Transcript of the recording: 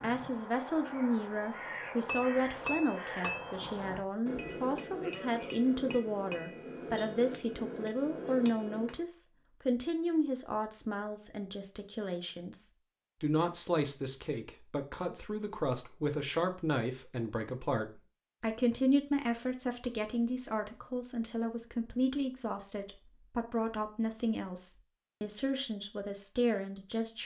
As his vessel drew nearer, we saw a red flannel cap, which he had on, fall from his head into the water, but of this he took little or no notice, continuing his odd smiles and gesticulations. Do not slice this cake, but cut through the crust with a sharp knife and break apart. I continued my efforts after getting these articles until I was completely exhausted, but brought up nothing else. The assertions with a stare and a gesture